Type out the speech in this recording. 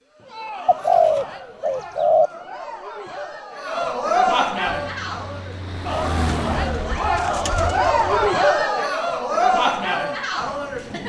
(no speech)